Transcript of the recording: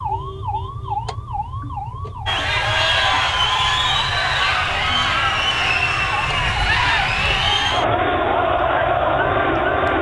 (no speech)